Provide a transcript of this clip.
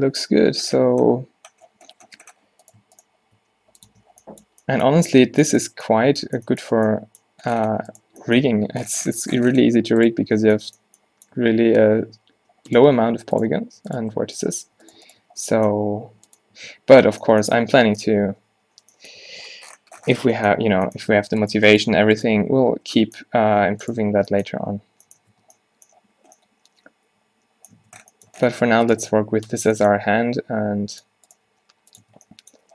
Looks good. So, and honestly, this is quite good for rigging. It's really easy to rig because you have really a low amount of polygons and vertices. So, but of course, I'm planning to, if we have, if we have the motivation, everything, we'll keep improving that later on. But for now, let's work with this as our hand, and